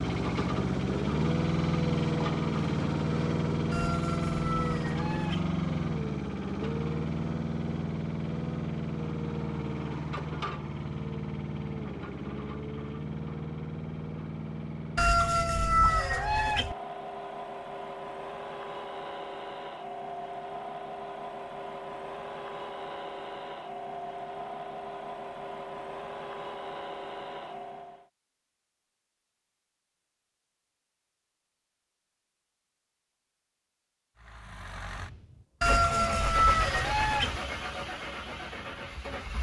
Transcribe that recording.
(no speech)